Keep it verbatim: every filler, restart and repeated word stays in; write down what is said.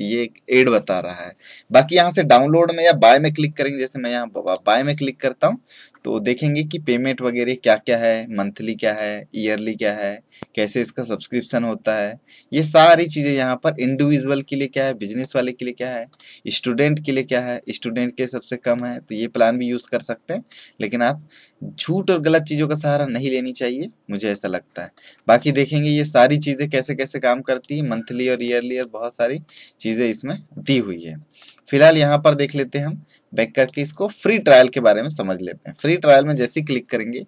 ये एड बता रहा है। बाकी यहाँ से डाउनलोड में या बाय में क्लिक करेंगे, जैसे मैं यहाँ बाय में क्लिक करता हूँ तो देखेंगे कि पेमेंट वगैरह क्या क्या है, मंथली क्या है, ईयरली क्या है, कैसे इसका सब्सक्रिप्शन होता है, ये सारी चीज़ें यहाँ पर इंडिविजुअल के लिए क्या है, बिजनेस वाले के लिए क्या है, स्टूडेंट के लिए क्या है। स्टूडेंट के सबसे कम है तो ये प्लान भी यूज़ कर सकते हैं, लेकिन आप झूठ और गलत चीज़ों का सहारा नहीं लेनी चाहिए, मुझे ऐसा लगता है। बाकी देखेंगे ये सारी चीज़ें कैसे कैसे काम करती है, मंथली और ईयरली और बहुत सारी चीज़ें इसमें दी हुई है। फिलहाल यहाँ पर देख लेते हैं हम बैक करके, इसको फ्री ट्रायल के बारे में समझ लेते हैं। फ्री ट्रायल में जैसे ही क्लिक करेंगे